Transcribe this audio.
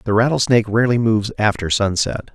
The rattlesnake rarely moves after sunset.